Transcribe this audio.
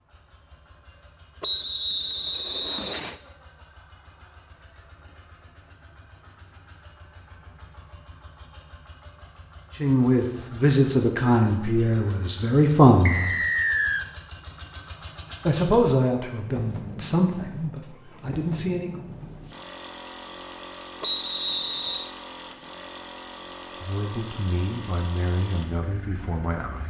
With visits of a kind, Pierre was very fond of. I suppose I ought to have done something, but I didn't see any. Horrible to me, I marry another before my eyes.